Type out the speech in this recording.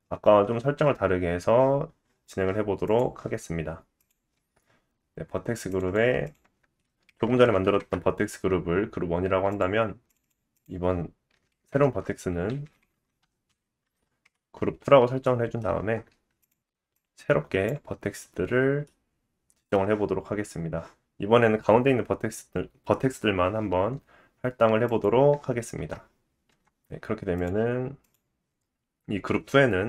아까와 좀 설정을 다르게 해서 진행을 해보도록 하겠습니다. 네, 버텍스 그룹에 조금 전에 만들었던 버텍스 그룹을 그룹 1이라고 한다면 이번 새로운 버텍스는 그룹 2라고 설정을 해준 다음에 새롭게 버텍스들을 지정을 해보도록 하겠습니다. 이번에는 가운데 있는 버텍스들만 한번 할당을 해보도록 하겠습니다. 네, 그렇게 되면은 이 그룹 2에는